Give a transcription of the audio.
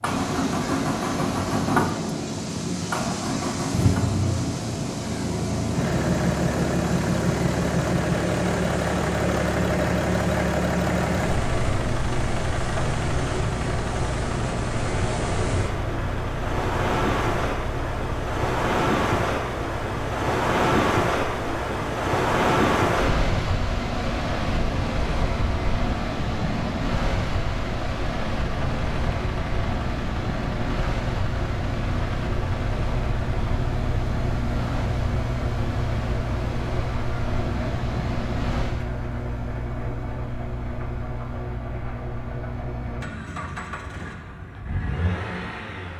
(no speech)